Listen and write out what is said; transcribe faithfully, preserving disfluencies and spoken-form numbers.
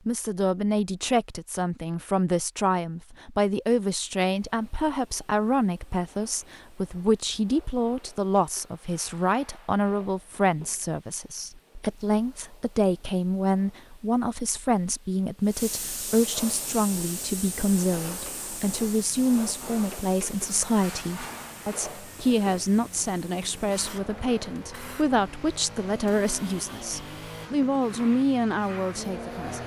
Mister D'Aubigne detracted something from this triumph by the overstrained and perhaps ironic pathos with which he deplored the loss of his right honourable friend's services. At length a day came when, one of his friends being admitted, urged him strongly to be consoled, and to resume his former place in society. But he has not sent an express with a patent, without which the letter is useless. Leave all to me, and I will take the consequences.